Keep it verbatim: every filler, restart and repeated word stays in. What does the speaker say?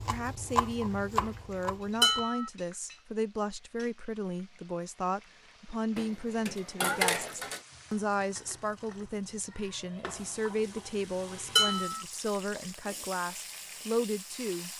Perhaps Sadie and Margaret McClure were not blind to this, for they blushed very prettily, the boys thought, upon being presented to their guests. His eyes sparkled with anticipation as he surveyed the table resplendent with silver and cut glass, loaded, too,